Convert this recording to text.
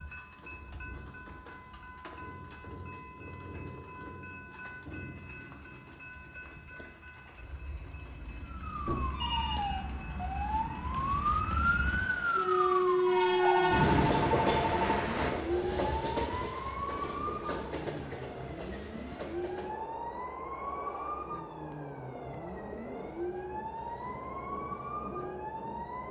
(no speech)